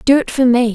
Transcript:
Do it for me.